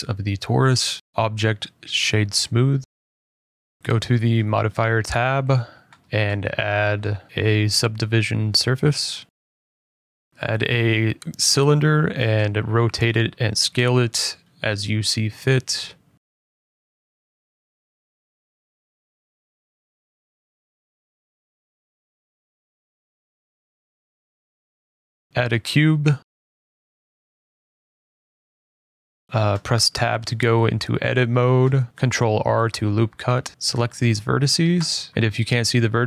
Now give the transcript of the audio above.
of the torus, object shade smooth. Go to the modifier tab and add a subdivision surface. Add a cylinder and rotate it and scale it as you see fit. Add a cube. Press tab to go into edit mode, Control R to loop cut. Select these vertices, and if you can't see the vertices,